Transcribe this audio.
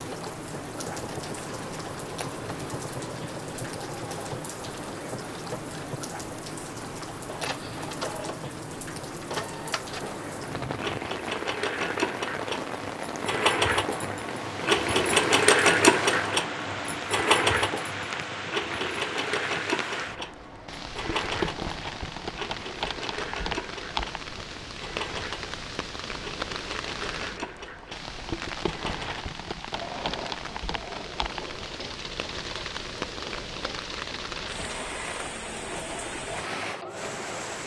(no speech)